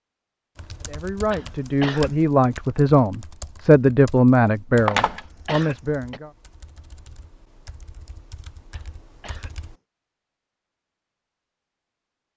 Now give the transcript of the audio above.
"He had every right to do what he liked with his own," said the diplomatic Beryl, while Miss Berengaria